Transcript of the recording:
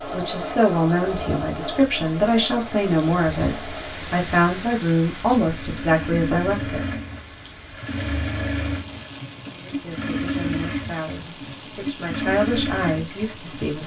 which is so well known to you in my description that I shall say no more of it. I found my room almost exactly as I left it. Here it gives a vision in this valley, which my childish eyes used to see with